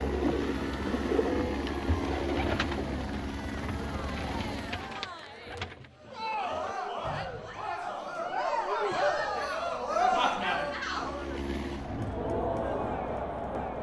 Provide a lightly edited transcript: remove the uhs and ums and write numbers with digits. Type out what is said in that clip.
(no speech)